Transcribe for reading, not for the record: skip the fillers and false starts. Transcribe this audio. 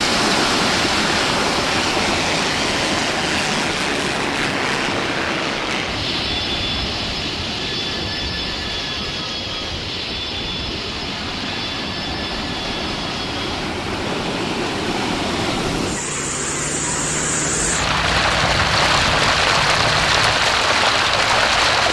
(no speech)